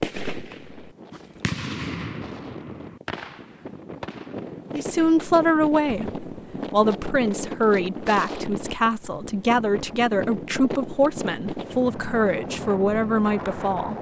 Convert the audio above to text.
They soon fluttered away, while the prince hurried back to his castle to gather together a troop of horsemen full of courage for whatever might befall.